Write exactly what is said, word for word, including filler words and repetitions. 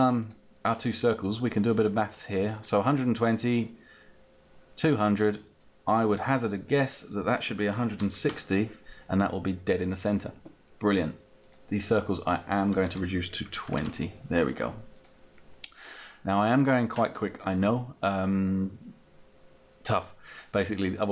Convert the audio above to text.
um, our two circles, we can do a bit of maths here. So one hundred twenty, two hundred, I would hazard a guess that that should be one hundred sixty, and that will be dead in the center. Brilliant. These circles I am going to reduce to twenty. There we go. Now I am going quite quick, I know. Um, tough, basically.